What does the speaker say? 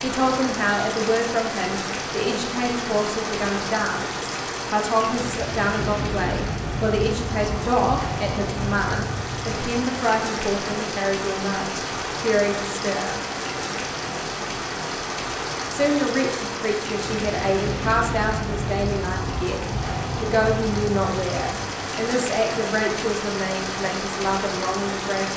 He told them how, at the word from him, the educated horse had begun to dance, how Tom had slipped down and gone away, while the educated dog, at his command, had penned the frightened horse that he carried all night, fearing to stir. Soon the wretched creature she had aided passed out of his daily life again, to go he knew not where, and this act of Rachel's would make his love and longing greater.